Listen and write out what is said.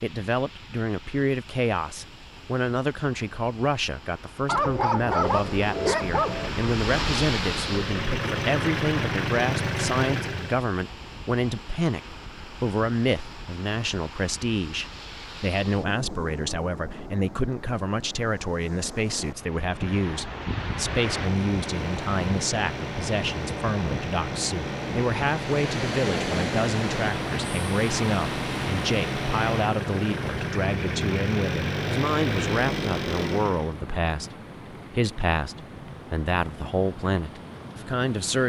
It developed during a period of chaos, when another country called Russia got the first hunk of metal above the atmosphere, and when the representatives who had been picked for everything but their grasp of science and government went into panic over a myth of national prestige. They had no aspirators, however, and they couldn't cover much territory in the spacesuits they would have to use. Spacemen used it in tying the sack of possessions firmly to Doc's suit. They were halfway to the village when a dozen tractors came racing up, and Jake piled out of the Leaper to drag the two in with him. His mind was wrapped up in a whirl of the past. His past, and that of the whole planet. Kind of